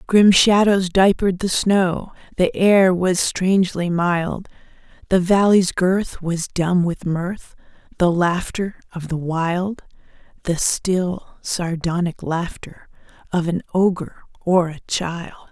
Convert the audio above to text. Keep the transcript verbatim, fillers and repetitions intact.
Grim shadows diapered the snow. The air was strangely mild. The valley's girth was dumb with mirth, the laughter of the wild, the still, sardonic laughter of an ogre or a child.